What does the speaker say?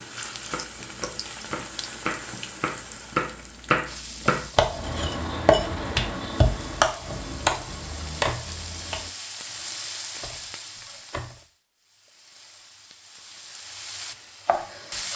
(no speech)